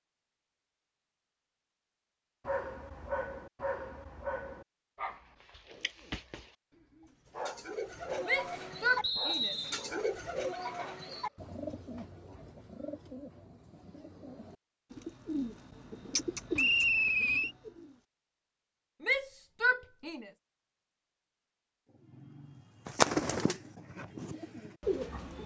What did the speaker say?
Penis.